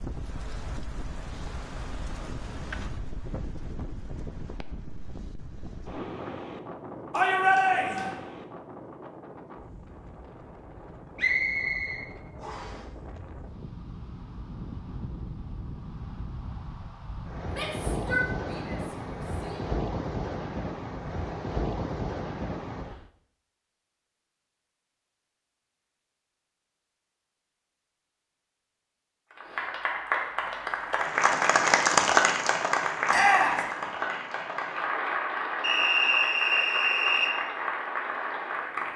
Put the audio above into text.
(no speech)